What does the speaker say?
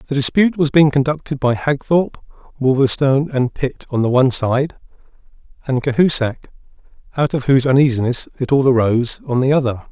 The dispute was being conducted by Hagthorpe, Wolverstone and Pitt on the one side, and Cahusac, out of whose uneasiness it all arose, on the other.